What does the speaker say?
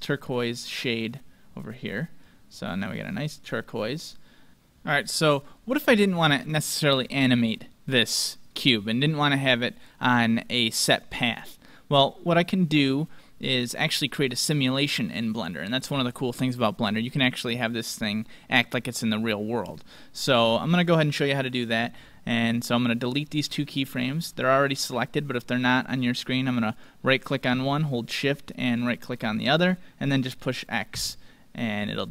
turquoise shade over here. So now we got a nice turquoise. All right, so what if I didn't want to necessarily animate this cube and didn't want to have it on a set path? Well, what I can do is actually create a simulation in Blender, and that's one of the cool things about Blender. You can actually have this thing act like it's in the real world. So I'm going to go ahead and show you how to do that. And so I'm going to delete these 2 keyframes. They're already selected, but if they're not on your screen, I'm going to right click on one, hold shift and right click on the other, and then just push X and it'll